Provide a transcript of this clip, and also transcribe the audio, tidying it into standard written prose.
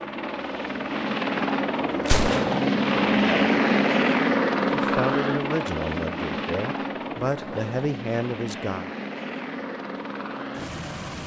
He founded an original Ludwig there, but the heavy hand of his God